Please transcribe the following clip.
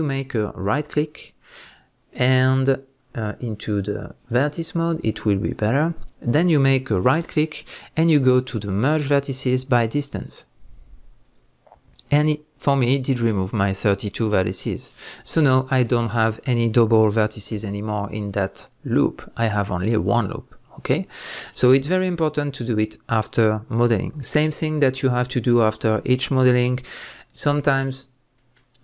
make a right click and into the vertex mode, it will be better. Then you make a right click and you go to the merge vertices by distance. And for me, it did remove my 32 vertices. So now I don't have any double vertices anymore in that loop. I have only one loop. Okay, so it's very important to do it after modeling. Same thing that you have to do after each modeling. Sometimes